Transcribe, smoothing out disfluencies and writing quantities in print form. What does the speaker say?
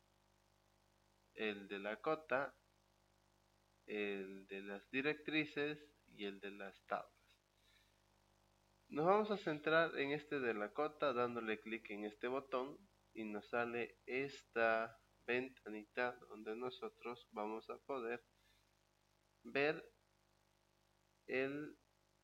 el de la cota, el de las directrices y el de las tablas. Nos vamos a centrar en este de la cota dándole clic en este botón y nos sale esta ventanita donde nosotros vamos a poder ver el